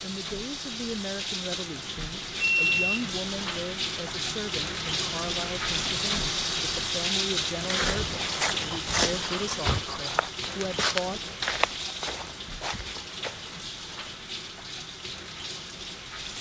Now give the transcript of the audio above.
In the days of the American Revolution, a young woman lived as a servant in Carlisle, Pennsylvania, with the family of General Burgess, a retired British officer who had fought